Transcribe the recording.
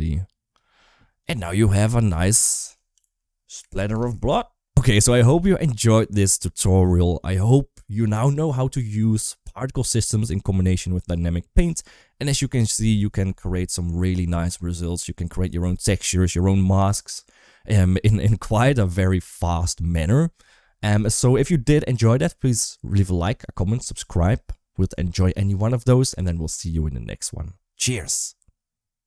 And now you have a nice splatter of blood. Okay, so I hope you enjoyed this tutorial. I hope you now know how to use particle systems in combination with dynamic paint. And as you can see, you can create some really nice results. You can create your own textures, your own masks in quite a very fast manner. So if you did enjoy that, please leave a like, a comment, subscribe. We'll enjoy any one of those, and then we'll see you in the next one. Cheers!